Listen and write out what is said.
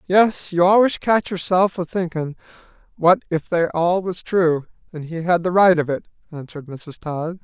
Yes, you always catch yourself a-thinking, what if they all was true, and he had the right of it, answered Mrs. Todd.